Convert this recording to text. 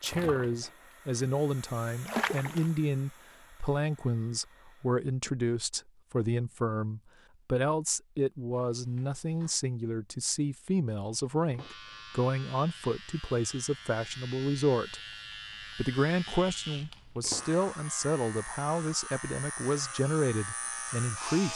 chairs, as in olden time, and Indian palanquins were introduced for the infirm, but else it was nothing singular to see females of rank going on foot to places of fashionable resort. But the grand question was still unsettled of how this epidemic was generated and increased.